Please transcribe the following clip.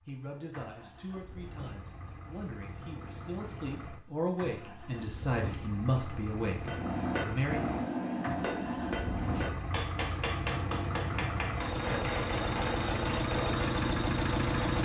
He rubbed his eyes 2 or 3 times, wondering if he were still asleep or awake, and decided he must be awake.